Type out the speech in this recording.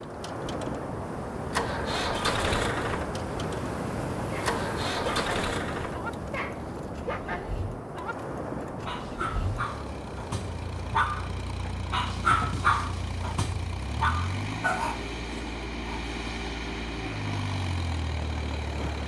(no speech)